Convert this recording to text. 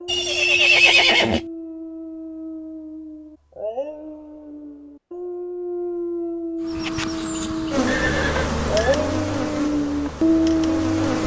(no speech)